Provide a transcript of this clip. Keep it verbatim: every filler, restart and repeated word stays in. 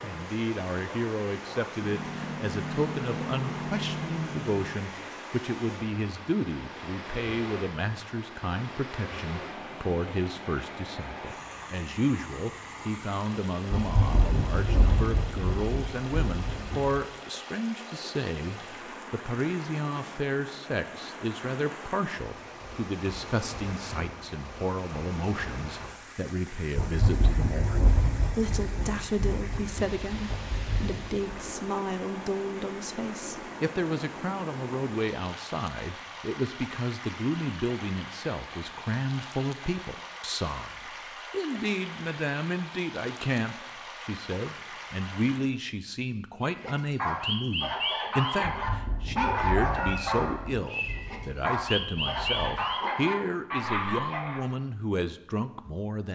Indeed, our hero accepted it as a token of unquestioning devotion, which it would be his duty to repay with a master's kind protection toward his first disciple. As usual, he found among the mob a large number of girls and women, for, strange to say, the Parisian fair sex is rather partial to the disgusting sights and horrible emotions that repay a visit to the morgue. "Little daffodil," he said again, and a big smile dawned on his face. If there was a crowd on the roadway outside, it was because the gloomy building itself was crammed full of people. Sobbed. "Indeed, madame, indeed I can't," she said, and really she seemed quite unable to move. In fact, she appeared to be so ill that I said to myself, here is a young woman who has drunk more than